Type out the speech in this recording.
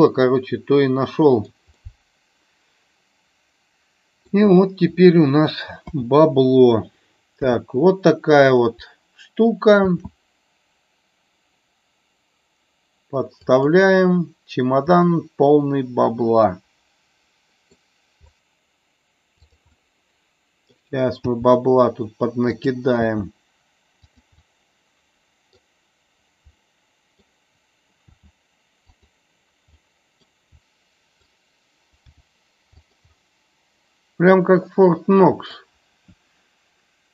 Короче, то и нашел. И вот теперь у нас бабло. Так, вот такая вот штука. Подставляем. Чемодан полный бабла. Сейчас мы бабла тут поднакидаем. Прям как Форт Нокс.